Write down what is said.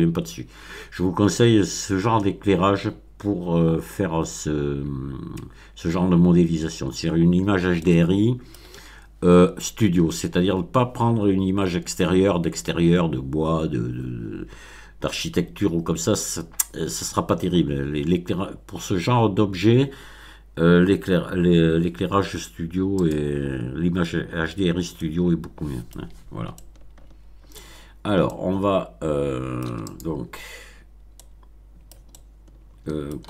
même pas dessus. Je vous conseille ce genre d'éclairage pour faire ce genre de modélisation. C'est une image HDRI studio, c'est-à-dire ne pas prendre une image extérieure, de bois, d'architecture ou comme ça sera pas terrible. Pour ce genre d'objet, l'éclairage studio et l'image HDRI studio est beaucoup mieux. Hein, voilà. Alors, on va donc